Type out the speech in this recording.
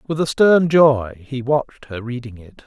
With a stern joy he watched her reading it.